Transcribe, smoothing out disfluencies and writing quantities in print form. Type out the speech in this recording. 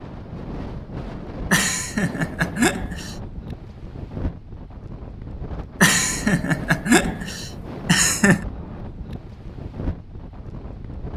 (no speech)